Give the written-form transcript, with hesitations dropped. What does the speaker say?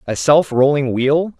A self-rolling wheel?